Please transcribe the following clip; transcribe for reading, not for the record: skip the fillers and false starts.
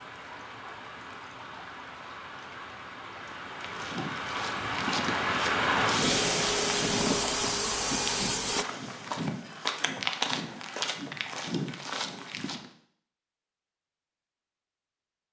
(no speech)